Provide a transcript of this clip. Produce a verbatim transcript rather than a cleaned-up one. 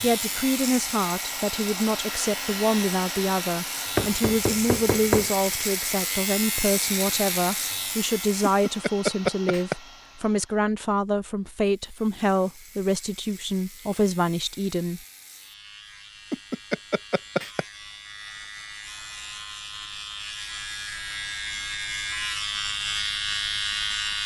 He had decreed in his heart that he would not accept the one without the other, and he was immovably resolved to exact of any person whatever who should desire to force him to live, from his grandfather, from fate, from hell, the restitution of his vanished Eden.